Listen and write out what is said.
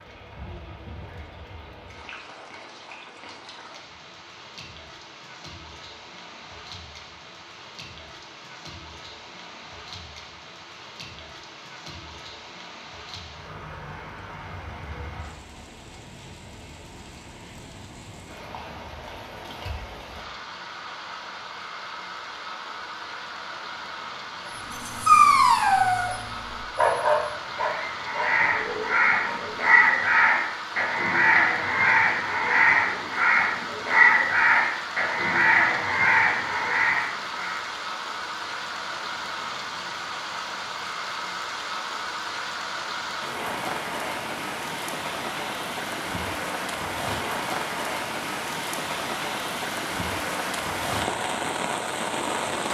(no speech)